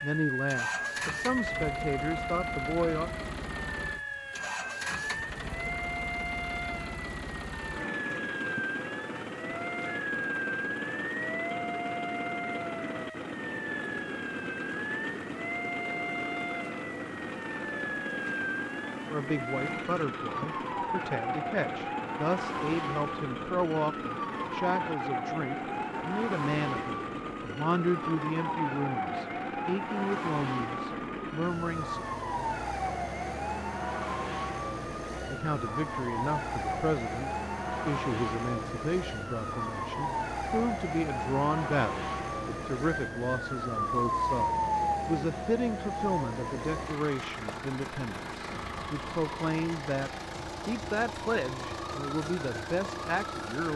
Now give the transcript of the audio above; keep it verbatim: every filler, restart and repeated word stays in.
Many laughed, but some spectators thought the boy ought for a big white butterfly for Tad to catch. Thus, Abe helped him throw off the shackles of drink and made a man of him. He wandered through the empty rooms, aching with loneliness, murmuring the account of victory enough for the president to issue his Emancipation Proclamation proved to be a drawn battle with terrific losses on both sides. It was a fitting fulfillment of the Declaration of Independence, which proclaimed that keep that pledge, and it will be the best act of your life.